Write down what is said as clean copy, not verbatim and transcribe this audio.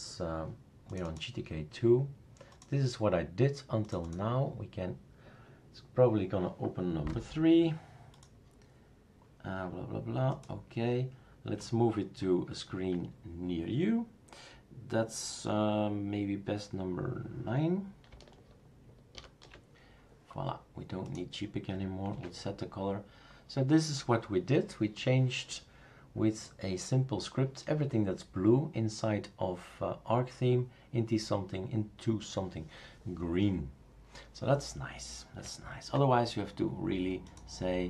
we're on GTK2. This is what I did until now. It's probably gonna open number 3. Blah blah blah. Okay, let's move it to a screen near you. That's maybe best number 9. Voila, we don't need JPEG anymore. We set the color. So this is what we did. We changed with a simple script everything that's blue inside of ArcTheme into something green. So that's nice. That's nice. Otherwise, you have to really say